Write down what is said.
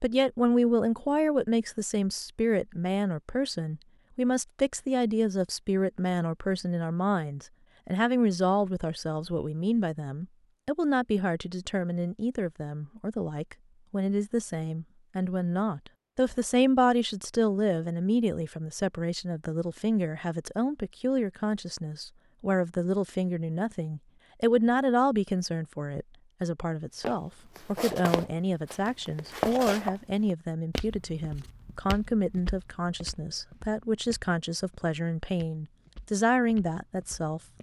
But yet, when we will inquire what makes the same spirit, man, or person, we must fix the ideas of spirit, man, or person in our minds, and having resolved with ourselves what we mean by them, it will not be hard to determine in either of them, or the like, when it is the same, and when not. Though if the same body should still live, and immediately from the separation of the little finger have its own peculiar consciousness, whereof the little finger knew nothing, it would not at all be concerned for it, as a part of itself, or could own any of its actions, or have any of them imputed to him. Concomitant of consciousness, that which is conscious of pleasure and pain, desiring that self